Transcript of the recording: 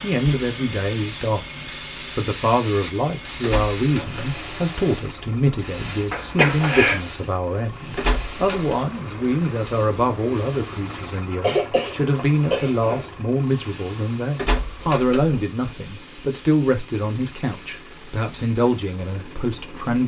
The end of every day is dark, but the Father of light, through our reason, has taught us to mitigate the exceeding bitterness of our end. Otherwise, we that are above all other creatures in the earth should have been at the last more miserable than they. Father alone did nothing, but still rested on his couch, perhaps indulging in a post-prandial